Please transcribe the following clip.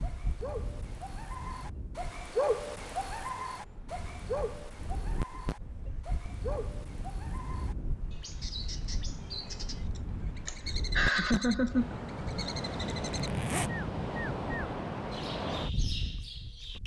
(no speech)